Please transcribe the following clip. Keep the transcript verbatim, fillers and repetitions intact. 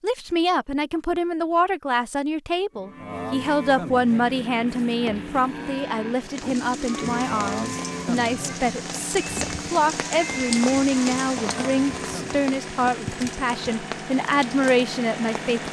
Lift me up and I can put him in the water glass on your table. He held up one muddy hand to me and promptly I lifted him up into my arms. Nice bet at six o'clock every morning now would wring his sternest heart with compassion and admiration at my faithful